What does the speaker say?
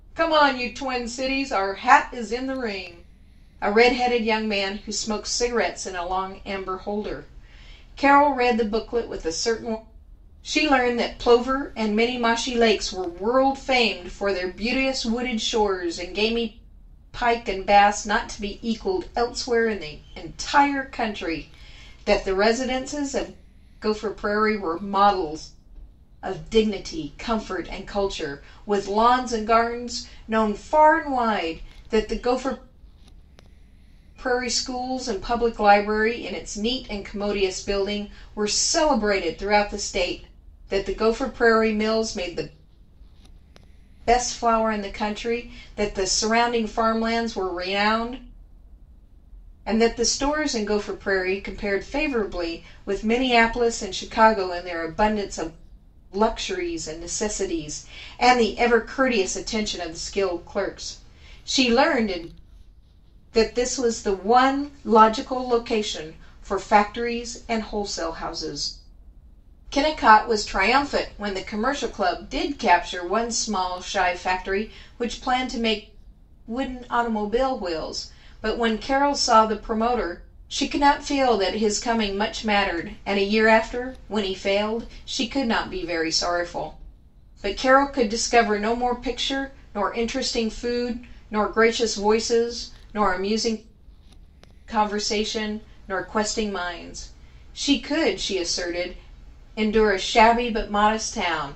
Come on, you Twin Cities, our hat is in the ring. A red-headed young man who smoked cigarettes in a long amber holder. Carol read the booklet with a certain... She learned that Plover and Minniemashie lakes were world-famed for their beauteous wooded shores and gamey pike and bass not to be equaled elsewhere in the entire country, that the residences of Gopher Prairie were models of dignity, comfort, and culture, with lawns and gardens known far and wide, that the Gopher Prairie schools and public library in its neat and commodious building were celebrated throughout the state, that the Gopher Prairie mills made the best flour in the country, that the surrounding farmlands were renowned, and that the stores in Gopher Prairie compared favorably with Minneapolis and Chicago in their abundance of luxuries and necessities, and the ever-courteous attention of the skilled clerks. She learned that this was the one logical location for factories and wholesale houses. Kennicott was triumphant when the Commercial Club did capture one small, shy factory which planned to make wooden automobile wheels, but when Carol saw the promoter, she could not feel that his coming much mattered, and a year after, when he failed, she could not be very sorrowful. But Carol could discover no more picture, nor interesting food, nor gracious voices, nor amusing conversation, nor questing minds. She could, she asserted, endure a shabby but modest town,